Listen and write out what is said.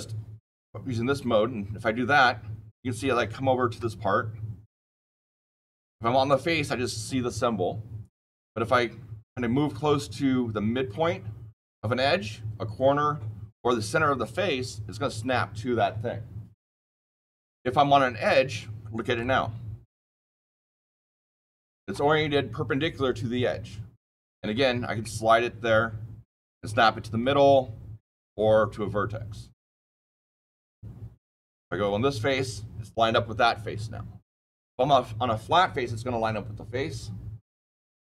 using this mode, and if I do that, you can see as I come over to this part, if I'm on the face, I just see the symbol. But if I kind of move close to the midpoint of an edge, a corner, or the center of the face, it's going to snap to that thing. If I'm on an edge, look at it now. It's oriented perpendicular to the edge. And again, I can slide it there and snap it to the middle or to a vertex. If I go on this face, it's lined up with that face now. If I'm on a flat face, it's going to line up with the face.